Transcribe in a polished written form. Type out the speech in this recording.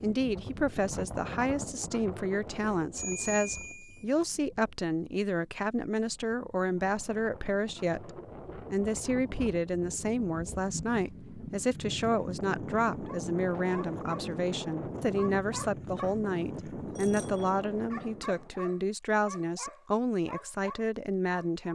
Indeed, he professes the highest esteem for your talents and says, "You'll see Upton either a cabinet minister or ambassador at Paris yet." And this he repeated in the same words last night, as if to show it was not dropped as a mere random observation, that he never slept the whole night, and that the laudanum he took to induce drowsiness only excited and maddened him.